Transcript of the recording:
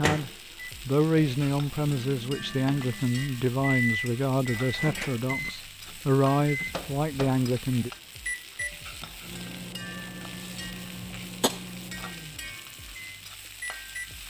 had the reasoning on premises which the Anglican divines regarded as heterodox arrive like the Anglican